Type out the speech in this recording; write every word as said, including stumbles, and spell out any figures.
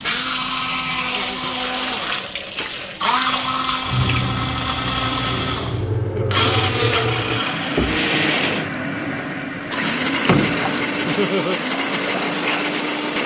(no speech)